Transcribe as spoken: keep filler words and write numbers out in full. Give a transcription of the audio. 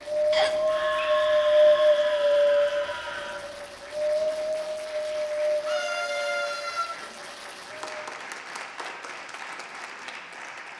(no speech)